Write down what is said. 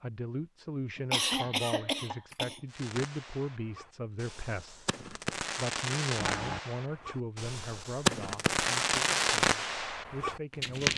A dilute solution of carbolic is expected to rid the poor beasts of their pests, but meanwhile 1 or 2 of them have rubbed off which they can ill